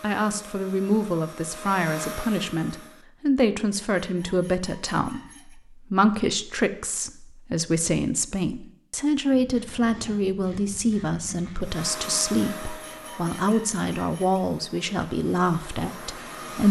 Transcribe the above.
I asked for the removal of this friar as a punishment, and they transferred him to a better town. Monkish tricks, as we say in Spain. Exaggerated flattery will deceive us and put us to sleep, while outside our walls we shall be laughed at,